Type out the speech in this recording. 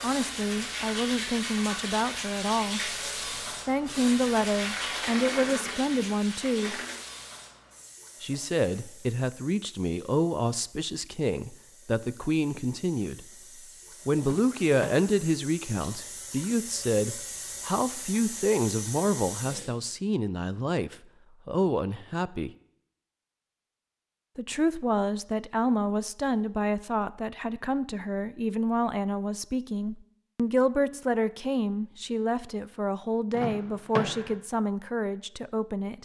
Honestly, I wasn't thinking much about her at all. Then came the letter, and it was a splendid one too. She said, "It hath reached me, O auspicious king," that the queen continued. When Bulukiya ended his recount, the youth said, "How few things of marvel hast thou seen in thy life, O unhappy!" The truth was that Alma was stunned by a thought that had come to her even while Anna was speaking. When Gilbert's letter came, she left it for a whole day before she could summon courage to open it.